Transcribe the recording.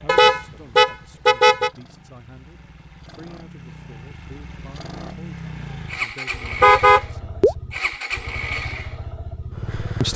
However, strong odds favour the Beast Tri-Handed. 3 out of the 4 pulled by the Poison and gave away 5 sides.